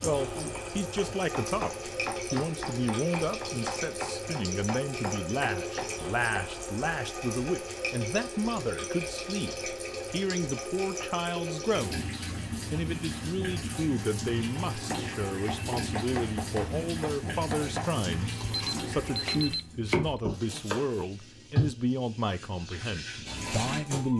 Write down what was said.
Well, he's just like a top. He wants to be wound up and set spinning and then to be lashed with a whip. And that mother could sleep, hearing the poor child's groans. And if it is really true that they must share responsibility for all their father's crimes, such a truth is not of this world and is beyond my comprehension. Die in the